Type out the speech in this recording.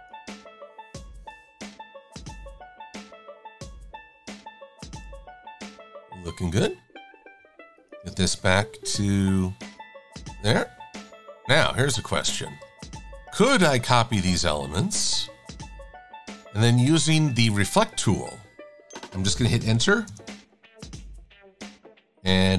Looking good. Get this back to there. Now, here's a question. Could I copy these elements and then using the reflect tool, I'm just going to hit enter and